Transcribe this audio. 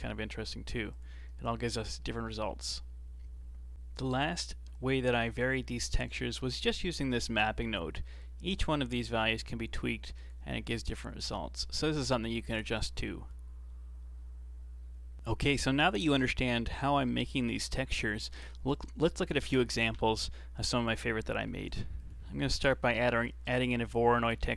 kind of interesting too. It all gives us different results. The last way that I varied these textures was just using this mapping node. Each one of these values can be tweaked and it gives different results. So this is something you can adjust to. Okay, so now that you understand how I'm making these textures, let's look at a few examples of some of my favorite that I made. I'm going to start by adding in a Voronoi texture